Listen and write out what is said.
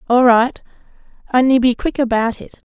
All right, only be quick about it.